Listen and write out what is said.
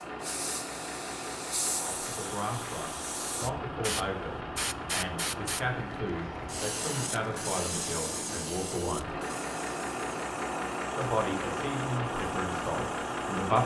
The grass run, not before they will, and with scattered too, they couldn't satisfy themselves and walk away. The body achieving different goals.